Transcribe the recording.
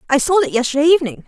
I sold it yesterday evening.